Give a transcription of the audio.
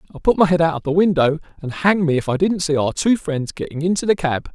I put my head out of the window and hang me if I didn't see our two friends getting into the cab.